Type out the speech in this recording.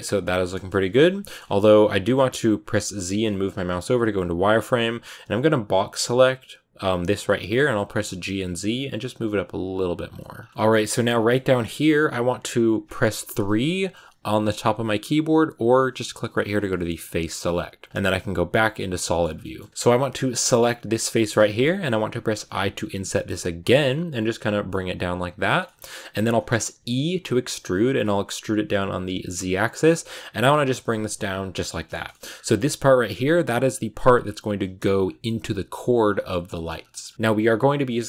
So that is looking pretty good, although I do want to press Z and move my mouse over to go into wireframe, and I'm going to box select this right here, and I'll press G and Z and just move it up a little bit more. All right, so now right down here, I want to press 3 on the top of my keyboard, or just click right here to go to the face select, and then I can go back into solid view. So I want to select this face right here, and I want to press I to inset this again and just kind of bring it down like that. And then I'll press E to extrude, and I'll extrude it down on the Z axis, and I want to just bring this down just like that. So this part right here, that is the part that's going to go into the cord of the lights. Now we are going to be using